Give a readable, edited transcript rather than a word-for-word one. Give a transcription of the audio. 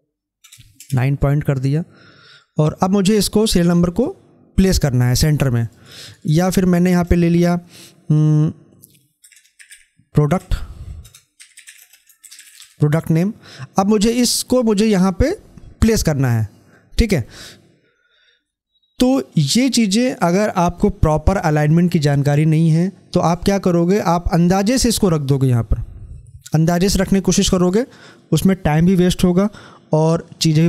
9 point कर दिया। और अब मुझे इसको सीरियल नंबर को प्लेस करना है सेंटर में, या फिर मैंने यहाँ पे ले लिया प्रोडक्ट नेम। अब मुझे यहाँ पे प्लेस करना है, ठीक है। तो ये चीज़ें अगर आपको प्रॉपर अलाइनमेंट की जानकारी नहीं है तो आप क्या करोगे, आप अंदाजे से इसको रख दोगे, यहाँ पर अंदाजे से रखने की कोशिश करोगे, उसमें टाइम भी वेस्ट होगा और चीज़ें भी